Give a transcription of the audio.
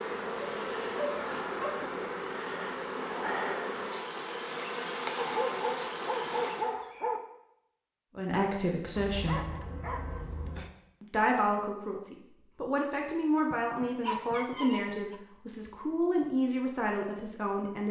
When active exertion. Diabolical cruelty. But what affected me more violently than the horrors of the narrative was his cool and easy recital of his own and